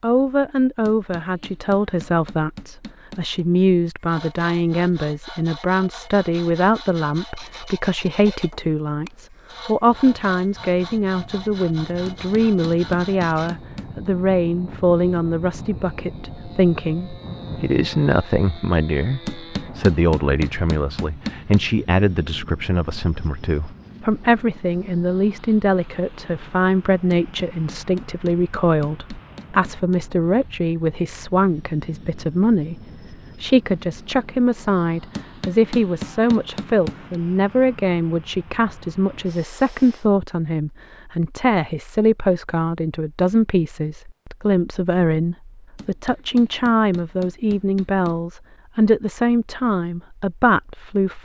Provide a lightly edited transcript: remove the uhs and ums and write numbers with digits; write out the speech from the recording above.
Over and over had she told herself that, as she mused by the dying embers in a brown study without the lamp because she hated two lights, or oftentimes gazing out of the window dreamily by the hour at the rain falling on the rusty bucket, thinking, "It is nothing, my dear," said the old lady tremulously, and she added the description of a symptom or two. From everything in the least indelicate her fine-bred nature instinctively recoiled. As for Mr. Reggie with his swank and his bit of money, she could just chuck him aside as if he was so much filth, and never again would she cast as much as a second thought on him and tear his silly postcard into a dozen pieces. Glimpse of Erin, the touching chime of those evening bells, and at the same time a bat flew